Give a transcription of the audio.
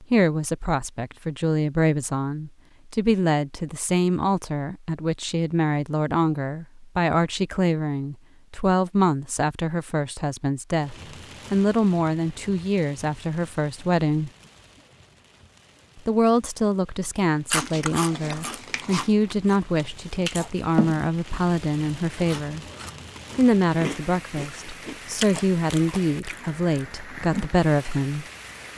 Here was a prospect for Julia Brabazon, to be led to the same altar at which she had married Lord Ongar, by Archie Clavering, 12 months after her first husband's death, and little more than 2 years after her first wedding. The world still looked askance at Lady Ongar, and Hugh did not wish to take up the armour of a paladin in her favour. In the matter of the breakfast, Sir Hugh had indeed, of late, got the better of him.